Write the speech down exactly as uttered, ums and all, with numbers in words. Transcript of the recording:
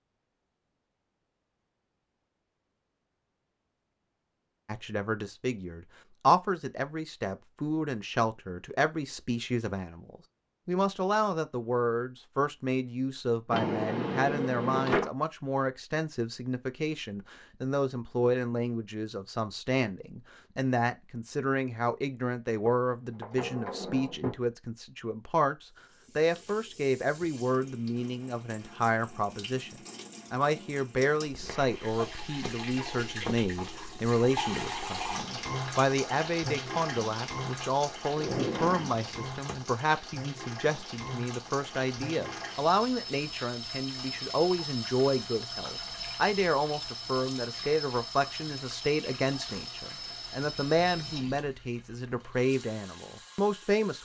Action ever disfigured, offers at every step food and shelter to every species of animals. We must allow that the words, first made use of by men, had in their minds a much more extensive signification than those employed in languages of some standing, and that, considering how ignorant they were of the division of speech into its constituent parts, they at first gave every word the meaning of an entire proposition. I might here barely cite or repeat the researches made in relation to this question by the Abbé de Condillac, which all fully confirmed my system and perhaps even suggested to me the first idea. Allowing that nature intended we should always enjoy good health, I dare almost affirm that a state of reflection is a state against nature, and that the man who meditates is a depraved animal. The most famous